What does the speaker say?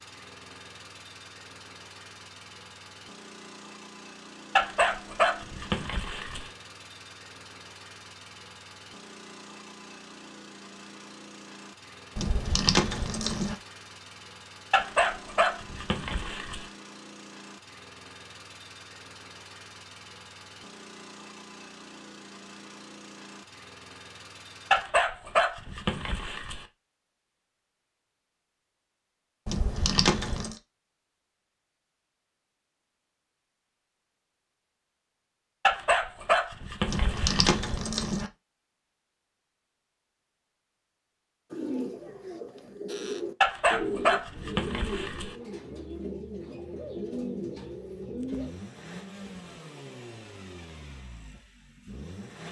(no speech)